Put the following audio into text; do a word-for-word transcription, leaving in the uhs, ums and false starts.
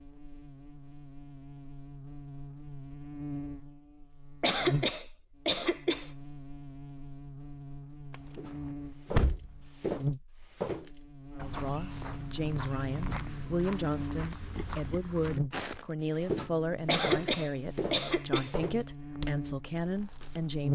Miles Ross, James Ryan, William Johnston, Edward Wood, Cornelius Fuller and his wife Harriet, John Pinkett, Ansel Cannon, and James